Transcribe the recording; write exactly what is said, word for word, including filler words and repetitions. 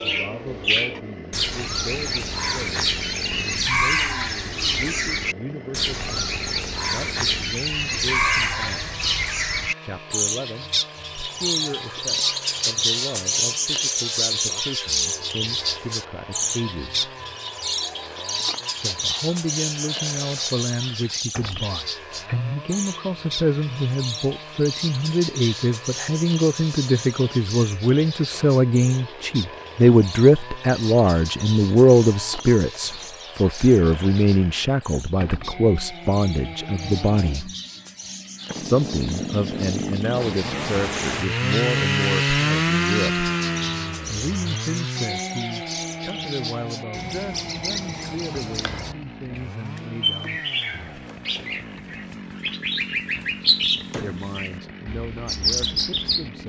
The love of well-being is there displayed in emotional, exclusive, universal content that its range is confined. Chapter eleven, Peculiar Effects of the Love of Physical Gratification in Democratic Ages. So Pahom began looking out for land which he could buy, and he came across a peasant who had bought thirteen hundred acres, but having got into difficulties was willing to sell again cheap. They would drift at large in the world of spirits, for fear of remaining shackled by the close bondage of the body. Something of an analogous character is more and more apparent in Europe. The reading finished that, he chatted a while about death, then cleared away a few things and lay down. Their minds know not where to fix themselves.